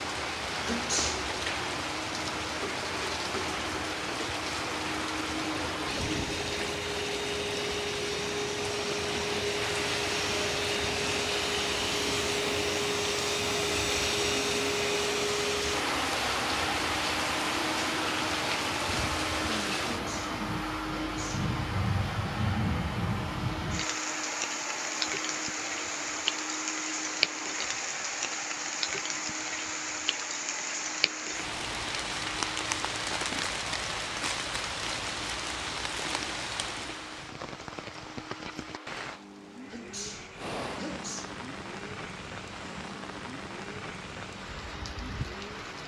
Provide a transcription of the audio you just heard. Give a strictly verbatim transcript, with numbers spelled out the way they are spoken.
(no speech)